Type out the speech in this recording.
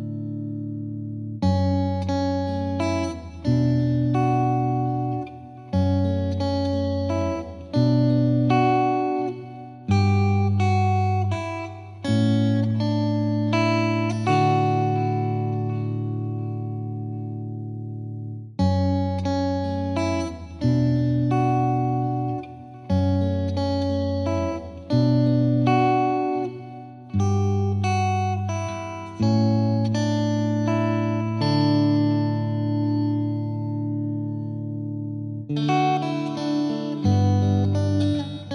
(no speech)